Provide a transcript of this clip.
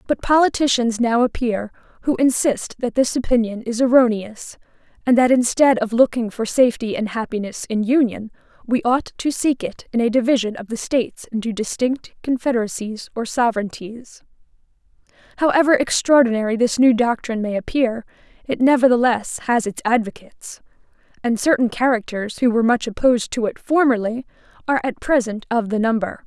But politicians now appear who insist that this opinion is erroneous, and that instead of looking for safety and happiness in union, we ought to seek it in a division of the states into distinct confederacies or sovereignties. However extraordinary this new doctrine may appear, it nevertheless has its advocates, and certain characters who were much opposed to it formerly are at present of the number.